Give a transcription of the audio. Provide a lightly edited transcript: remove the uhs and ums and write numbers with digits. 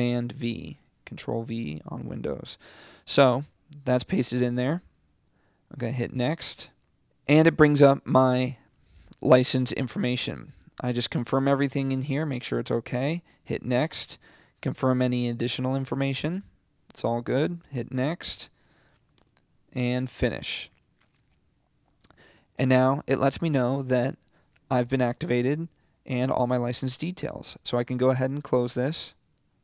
Command V, Control V on Windows. So that's pasted in there. I'm going to hit next, and it brings up my license information. I just confirm everything in here, make sure it's okay, hit next, confirm any additional information, it's all good, hit next, and finish. And now it lets me know that I've been activated and all my license details. So I can go ahead and close this,